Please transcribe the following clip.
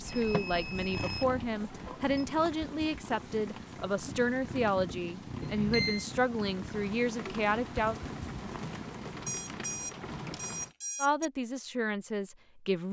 who, like many before him, had intelligently accepted of a sterner theology and who had been struggling through years of chaotic doubt, saw that these assurances gave